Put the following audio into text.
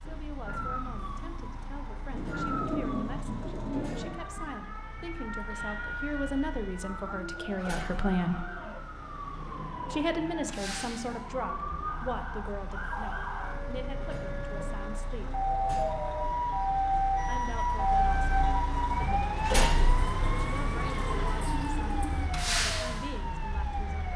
Sylvia was for a moment tempted to tell her friend that she would carry the message, but she kept silent, thinking to herself that here was another reason for her to carry out her plan. She had administered some sort of drug, what the girl did not know, and it had put her into a sound sleep. I'm doubtful of that also, admitted Michelle. No brain for the last time being has been left to his own